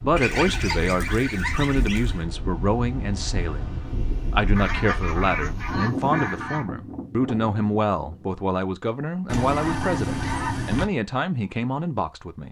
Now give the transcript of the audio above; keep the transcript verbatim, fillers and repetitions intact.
But at Oyster Bay are great and permanent amusements for rowing and sailing. I do not care for the latter, and am fond of the former. Grew to know him well, both while I was governor and while I was president, and many a time he came on and boxed with me.